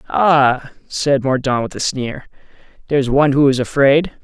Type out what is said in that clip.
"Ah," said Mordaunt with a sneer, "there's one who is afraid.